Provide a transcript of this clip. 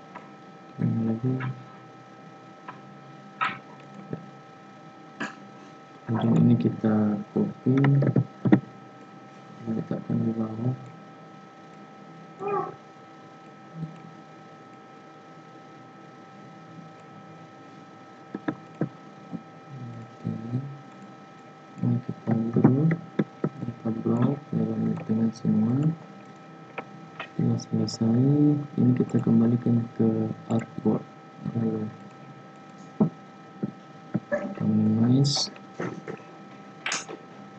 Kemudian ini kita copy, kita letakkan di bawah. Ini kita group, kita block dengan semua. Setelah selesai, ini kita kembalikan ke artboard. Lalu kita minimize.